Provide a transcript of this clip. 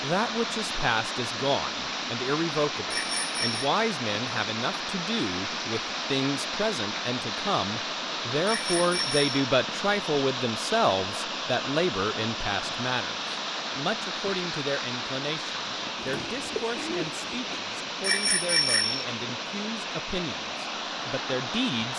That which is past is gone and irrevocable, and wise men have enough to do with things present and to come, therefore they do but trifle with themselves that labor in past matters, much according to their inclination, their discourse and speeches according to their learning and infused opinions, but their deeds